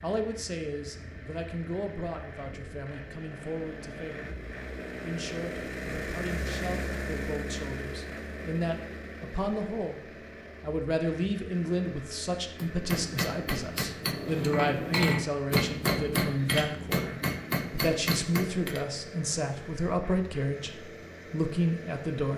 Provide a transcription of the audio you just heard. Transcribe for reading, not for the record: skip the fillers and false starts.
All I would say is that I can go abroad without your family coming forward to favor. In short, the parting shall with both shoulders, in that, upon the whole, I would rather leave England with such impetus as I possess, than derive any acceleration of it from that quarter. With that she smoothed her dress and sat with her upright carriage, looking at the door.